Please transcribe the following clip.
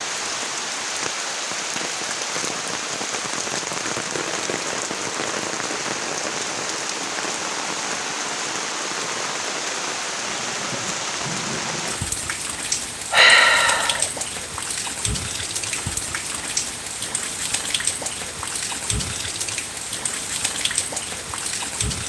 (no speech)